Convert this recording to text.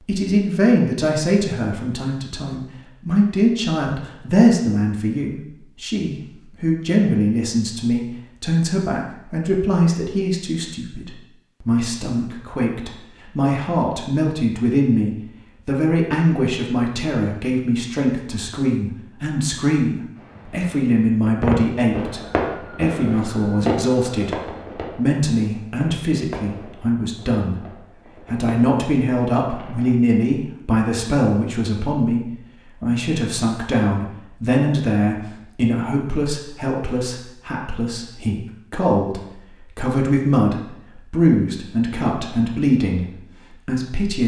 It is in vain that I say to her from time to time, "My dear child, there's the man for you." She, who generally listens to me, turns her back and replies that he is too stupid. My stomach quaked. My heart melted within me. The very anguish of my terror gave me strength to scream, and scream. Every limb in my body ached. Every muscle was exhausted. Mentally and physically, I was done. Had I not been held up, willy-nilly, by the spell which was upon me, I should have sunk down, then and there, in a hopeless, helpless, hapless heap, cold, covered with mud, bruised and cut and bleeding, as piteous